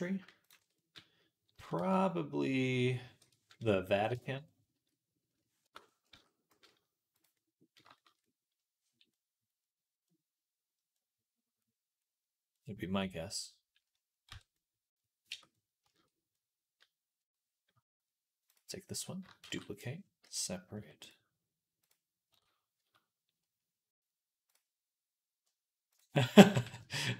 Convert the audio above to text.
Probably the Vatican. That'd be my guess. Take this one, duplicate, separate.